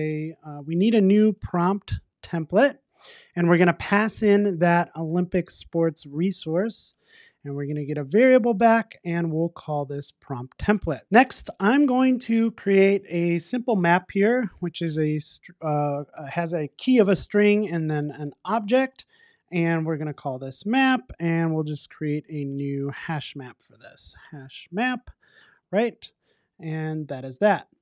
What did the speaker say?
we need a new prompt template, and we're going to pass in that Olympic sports resource, and we're going to get a variable back, and we'll call this prompt template. Next, I'm going to create a simple map here, which is has a key of a string and then an object, and we're going to call this map, and we'll just create a new hash map for this. Hash map, right? And that is that.